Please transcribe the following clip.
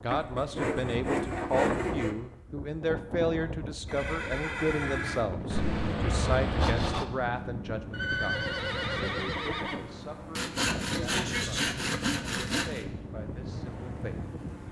God must have been able to call a few who, in their failure to discover any good in themselves, to side against the wrath and judgment of God, suffering and death of Christ, saved by this simple faith.